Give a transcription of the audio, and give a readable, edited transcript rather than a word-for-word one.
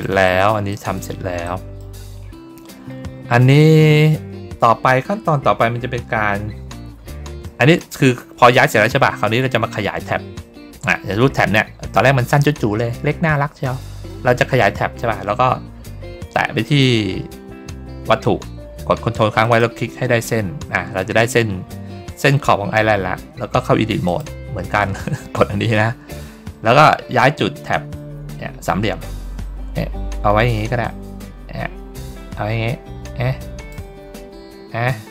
แล้วอันนี้ทำเสร็จแล้วอันนี้ต่อไปขั้นตอนต่อไปมันจะเป็นการอันนี้คือพอย้ายเสร็จแล้วใช่ป่ะคราวนี้เราจะมาขยายแท็บจะรูดแท็บเนี่ยตอนแรกมันสั้นจู่ๆเลยเล็กน่ารักเชียวเราจะขยายแท็บใช่ป่ะแล้วก็แตะไปที่วัตถุกด Ctrl ค้างไว้แล้วคลิกให้ได้เส้นเราจะได้เส้นขอบของไอแลนด์ละแล้วก็เข้า Edit Mode เหมือนกัน กดอันนี้นะแล้วก็ย้ายจุดแท็บเนี่ยสามเหลี่ยมเอาไว้อย่างนี้ก็ได้เอาไว้อย่างนี้